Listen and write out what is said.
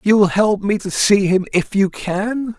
You will help me to see him if you can?